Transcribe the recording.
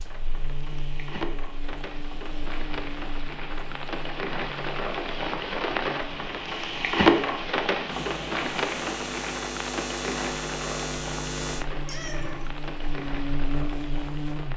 (no speech)